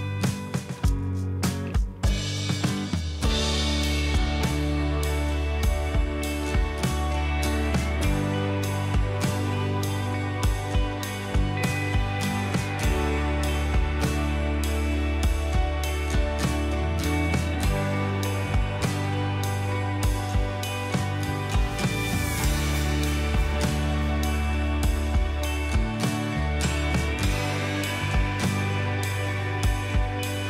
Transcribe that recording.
(no speech)